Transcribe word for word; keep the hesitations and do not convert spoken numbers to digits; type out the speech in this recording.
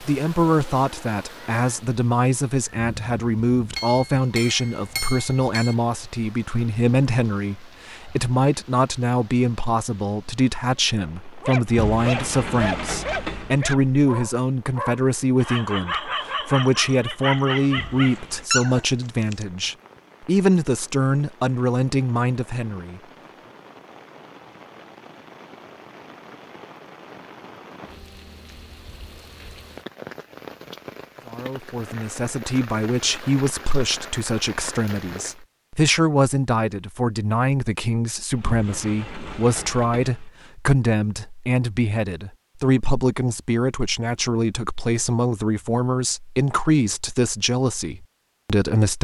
The emperor thought that, as the demise of his aunt had removed all foundation of personal animosity between him and Henry, it might not now be impossible to detach him from the alliance of France, and to renew his own confederacy with England, from which he had formerly reaped so much advantage. Even the stern, unrelenting mind of Henry borrowed for the necessity by which he was pushed to such extremities. Fisher was indicted for denying the king's supremacy, was tried, condemned, and beheaded. The republican spirit which naturally took place among the reformers increased this jealousy, and